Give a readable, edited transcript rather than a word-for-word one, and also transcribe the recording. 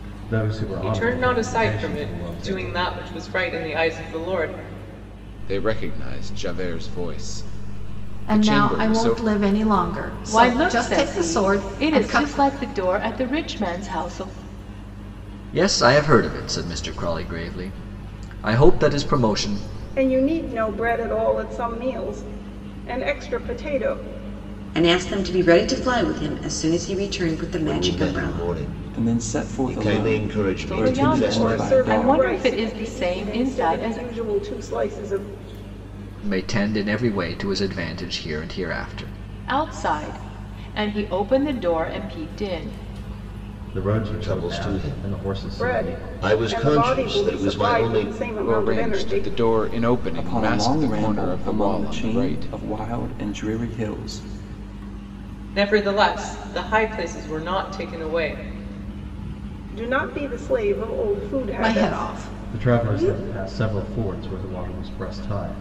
Those who were. He turned not aside from it, doing that which was right in the eyes of the Lord. They recognized Javert's voice. And now I won't live any longer. So why, look, just take the sword. It is just like the door at the rich man's house. Yes, I have heard of it, said Mr. Crawley gravely. I hope that his promotion... And you need no bread at all at some meals. An extra potato. And asked them to be ready to fly with him as soon as he returned with the magic umbrella. And then set forth alone. They encouraged me to invest my life. I wonder if it is the same inside as usual 2 slices of... may tend in every way to his advantage here and hereafter. Outside, and he opened the door and peeped in. The roads were troubles to him, and the horses. Bread. I was conscious that it was my only. Arranged at the door in opening, upon a long corner of the wall on the right of wild and dreary hills. Nevertheless, the high places were not taken away. Do not be the slave of old food habits. My head off. The travelers had to pass several fords where the water was breast high.